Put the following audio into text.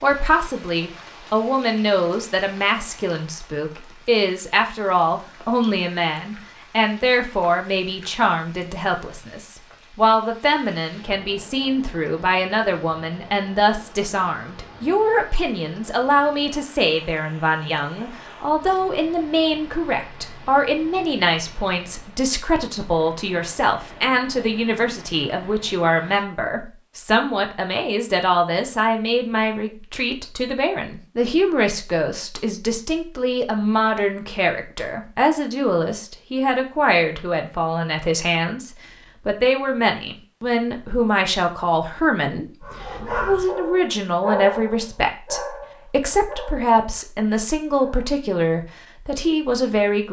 Or possibly a woman knows that a masculine spook is, after all, only a man, and therefore may be charmed into helplessness, while the feminine can be seen through by another woman and thus disarmed. Your opinions, allow me to say, Baron von Jung, although in the main correct, are in many nice points discreditable to yourself and to the university of which you are a member." Somewhat amazed at all this, I made my retreat to the Baron. The humorous ghost is distinctly a modern character. As a duelist, he had acquired who had fallen at his hands, but they were many. One, whom I shall call Hermann, was an original in every respect, except perhaps in the single particular that he was a very